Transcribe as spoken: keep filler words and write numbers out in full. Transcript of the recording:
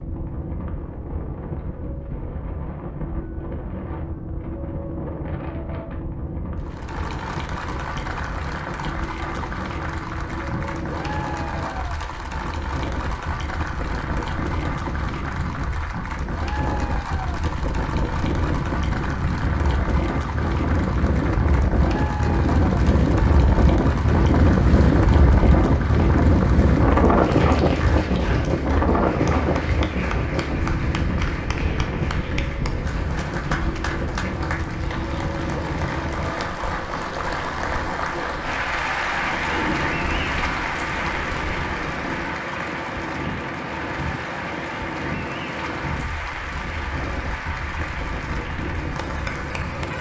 (no speech)